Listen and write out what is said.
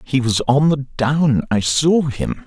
He was on the down. I saw him.